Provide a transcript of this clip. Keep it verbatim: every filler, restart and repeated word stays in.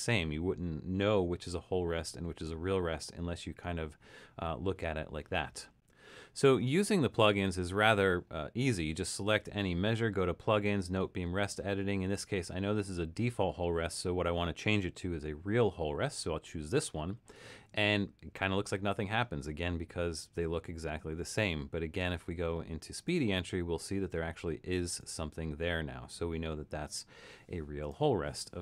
same. You wouldn't know which is a whole rest and which is a real rest unless you kind of uh, look at it like that. So using the plugins is rather uh, easy. You just select any measure, go to plugins, Notebeam rest editing. In this case, I know this is a default whole rest, so what I want to change it to is a real whole rest, so I'll choose this one. And it kind of looks like nothing happens, again, because they look exactly the same. But again, if we go into Speedy Entry, we'll see that there actually is something there now. So we know that that's a real whole rest of